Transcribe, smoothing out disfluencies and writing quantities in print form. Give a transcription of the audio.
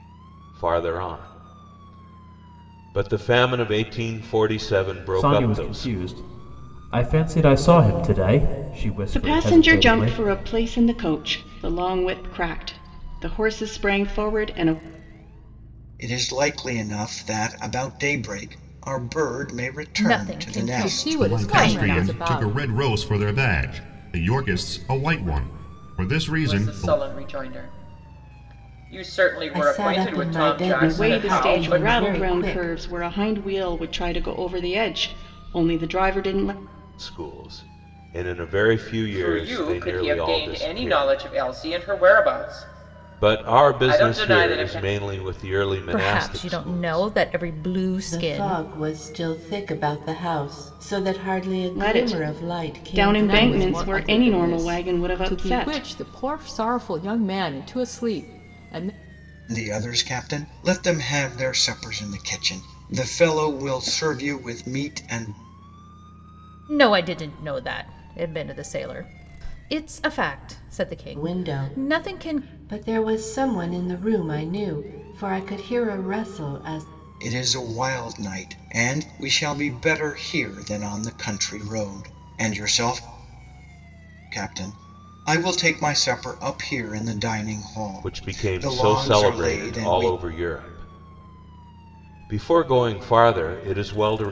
farther on. But the famine of 1847 broke Sonia up was those. Confused. I fancied I saw him today, she whispered. The passenger jumped for a place in the coach. The long whip cracked. The horses sprang forward and It is likely enough that, about daybreak, our bird may return to the nest. The Lancastrians took a red rose for their badge, the Yorkists a white one. For this reason, was the sullen rejoinder. You certainly were acquainted with Tom Jackson. The way the stage rattled round curves where a hind wheel would try to go over the edge, only the driver didn't let schools. And in a very few years, they nearly all disappeared. Any knowledge of Elsie and her whereabouts? But our business here is mainly with the early monastic Perhaps you don't know that every blue skin... The fog was still thick about the house, so that hardly a glimmer of light came down embankments where any normal wagon would have upset. To bewitch the poor, sorrowful young man into a sleep, and... The others, Captain, let them have their suppers in the kitchen. The fellow will serve you with meat and... No, I didn't know that, admitted the sailor. It's a fact, said the king. Window. Nothing can... But there was someone in the room I knew, for I could hear a rustle as... It is a wild night, and we shall be better here than on the country road. And yourself, Captain? I will take my supper up here in the dining hall. Which became so celebrated all over Europe. Before going farther, it is well to